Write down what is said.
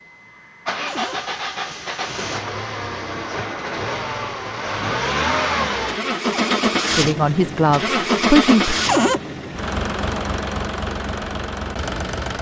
putting on his gloves, pushing